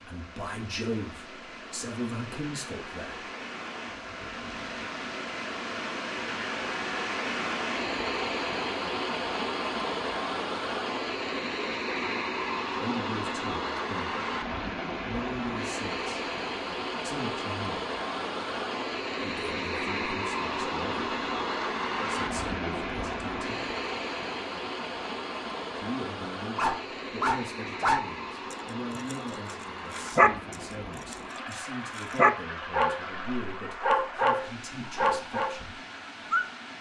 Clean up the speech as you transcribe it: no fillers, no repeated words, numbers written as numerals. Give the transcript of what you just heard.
And by Jove, several of our kinsfolk there. When we both talked, no one really said, it's only cloud. We gave me a few postcards to love it, said someone with hesitancy. You are the ones, but most vegetarians, and there are never entered safe servants who seem to regard their employees with a weary but half-contemptuous affection.